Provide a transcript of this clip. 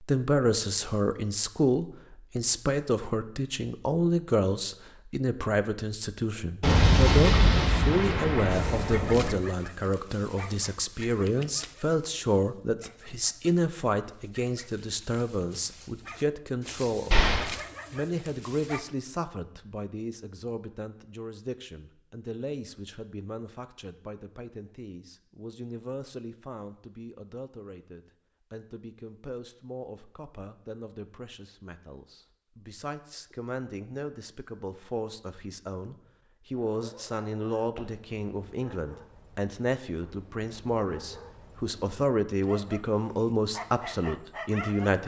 embarrasses her in school in spite of her teaching only girls in a private institution. Heather, fully aware of the borderline character of this experience, felt sure that his inner fight against the disturbance would get control of it. Many had grievously suffered by this exorbitant jurisdiction, and the lace which had been manufactured by the patentees was universally found to be adulterated and to be composed more of copper than of the precious metals. Besides commanding no despicable force of his own, he was son-in-law to the King of England and nephew to Prince Maurice, whose authority was become almost absolute in the United